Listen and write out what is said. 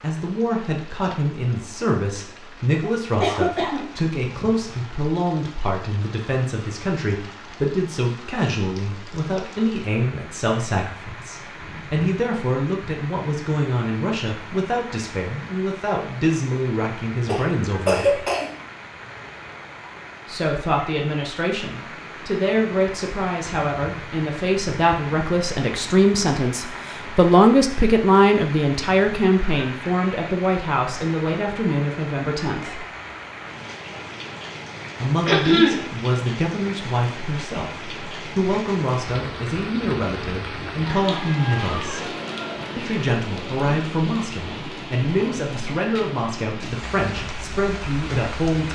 As the war had caught him in service, Nicholas Rostov took a close and prolonged part in the defense of his country, but did so casually, without any aim at self-sacrifice. And he therefore looked at what was going on in Russia without despair and without dismally racking his brains over it. So thought the administration. To their great surprise, however, in the face of that reckless and extreme sentence, the longest picket line of the entire campaign formed at the White House in the late afternoon of November 10th. Among these was the governor's wife herself, who welcomed Rostov as a near relative and called him Nicholas. The three gentlemen arrived from Moscow, and news of the surrender of Moscow to the French spread through the whole